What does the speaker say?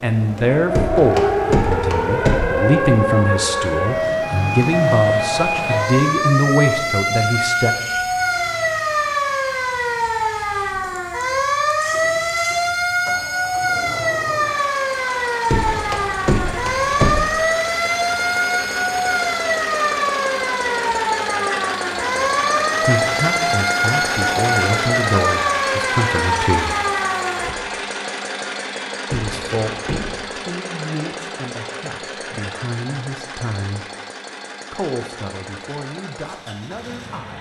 And therefore, he continued, leaping from his stool, and giving Bob such a dig in the waistcoat that he stepped before he opened the door, his company too. He was full 2 minutes and a half behind his time. Coal scuttle before you dot another I.